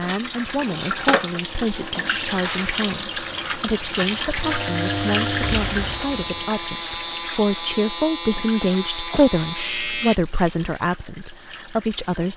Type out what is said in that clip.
man and woman are severally tentative, charge in turn, and exchange the passion which wants the bluntly excited object for a cheerful disengaged furtherance, whether present or absent, of each other's